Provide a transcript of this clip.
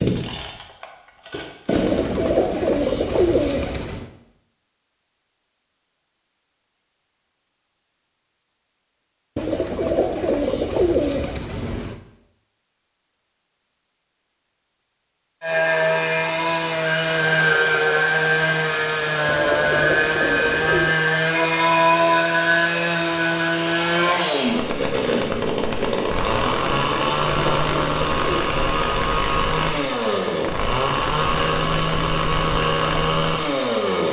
(no speech)